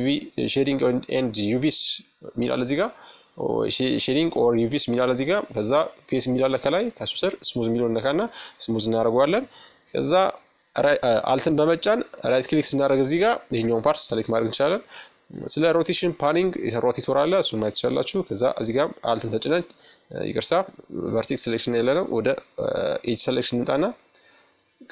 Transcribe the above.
UV shading and UVs ሚላል እዚህ ጋር shading or UVs ሚላል እዚህ ጋር ከዛ face ሚላል ከላይ ከሱ ስር smooth ሚለውን ነካና smooth እናደርጋለን ከዛ አልትን በመጫን ራይት ክሊክ ስናደርግ እዚህ ጋር ይሄኛውን ፓርት ሰሌክት ማድረግ እንችላለን ስለ ሮቴሽን ፓኒንግ የሮቴተር አለ እሱን ማየት ይችላልላችሁ ከዛ እዚህ ጋር አልትን ተጭነን ይቅርታ vertex selection ያለነው ወደ edge selection እንጣና